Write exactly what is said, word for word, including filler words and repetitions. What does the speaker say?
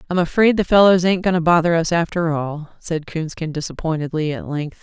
"I'm afraid the fellows ain't going to bother us after all," said Coonskin disappointedly at length.